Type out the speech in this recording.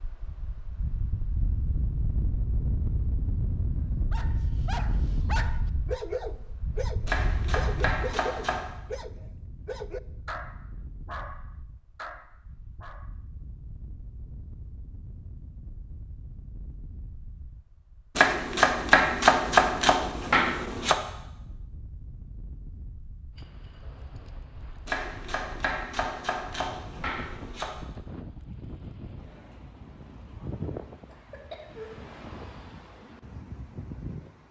(no speech)